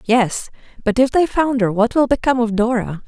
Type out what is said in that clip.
Yes, but if they found her, what will become of Dora?